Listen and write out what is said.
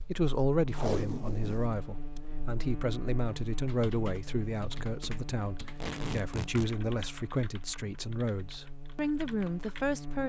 It was all ready for him on his arrival, and he presently mounted it and rode away through the outskirts of the town, carefully choosing the less frequented streets and roads. Entering the room, the first person